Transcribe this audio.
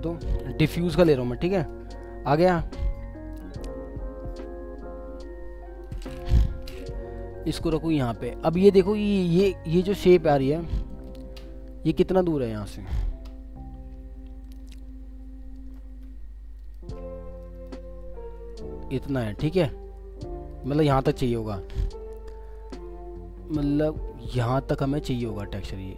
तो डिफ्यूज़ का ले रहा हूँ मैं, ठीक है। आ गया, इसको रखूँ यहाँ पे। अब ये देखो ये जो शेप आ रही है ये कितना दूर है यहाँ से, इतना है, ठीक है। मतलब यहाँ तक चाहिए होगा, मतलब यहाँ तक हमें चाहिए होगा टेक्सचर ये,